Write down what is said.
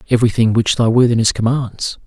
everything which thy worthiness commands.